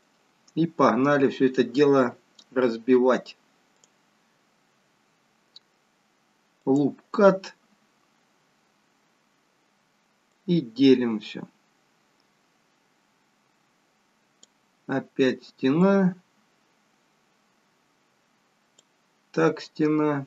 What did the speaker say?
И погнали все это дело разбивать. Loop-cut. И делим все. Опять стена. Так, стена.